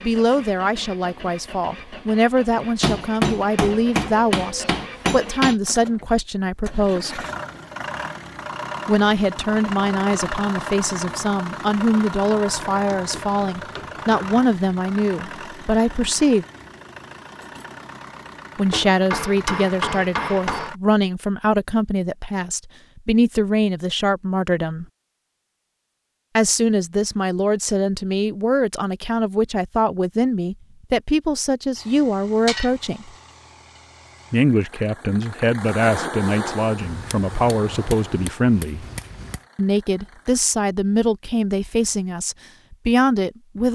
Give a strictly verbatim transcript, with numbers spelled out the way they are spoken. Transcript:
Below there I shall likewise fall, whenever that one shall come who I believed thou wast. What time the sudden question I proposed. When I had turned mine eyes upon the faces of some, on whom the dolorous fire is falling, not one of them I knew, but I perceived. When shadows three together started forth, running from out a company that passed, beneath the reign of the sharp martyrdom. As soon as this my lord said unto me words on account of which I thought within me that people such as you are were approaching. The English captains had but asked a night's lodging from a power supposed to be friendly. Naked, this side the middle came they facing us, beyond it, with